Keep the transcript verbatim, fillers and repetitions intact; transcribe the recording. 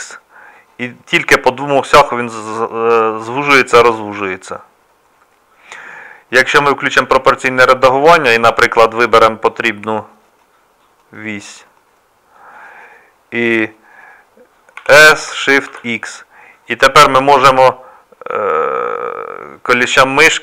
І тільки по двох осях він звужується, розвужується. Якщо ми включимо пропорційне редагування і, наприклад, виберемо потрібну вісь і S, Shift, X. І тепер ми можемо е, коліщам мишки